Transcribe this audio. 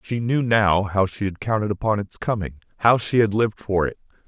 She knew now how she had counted upon its coming, how she had lived for it.